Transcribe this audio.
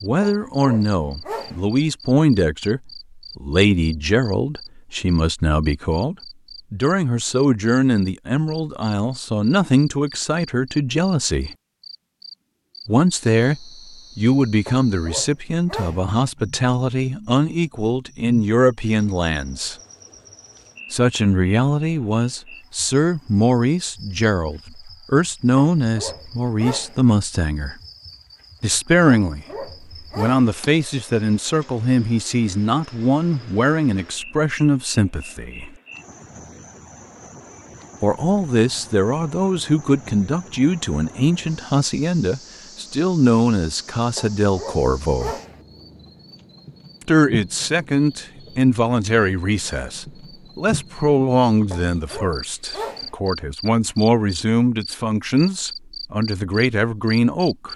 Whether or no Louise Poindexter, Lady Gerald, she must now be called, during her sojourn in the Emerald Isle saw nothing to excite her to jealousy. Once there, you would become the recipient of a hospitality unequaled in European lands. Such in reality was Sir Maurice Gerald, erst known as Maurice the Mustanger. Despairingly, when on the faces that encircle him he sees not one wearing an expression of sympathy. For all this, there are those who could conduct you to an ancient hacienda still known as Casa del Corvo. After its second involuntary recess, less prolonged than the first, the court has once more resumed its functions under the great evergreen oak,